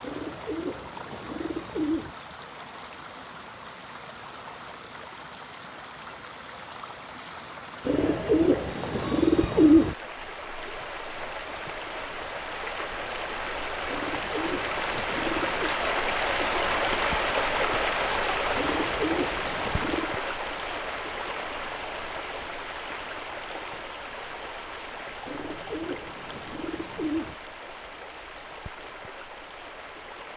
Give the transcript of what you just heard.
(no speech)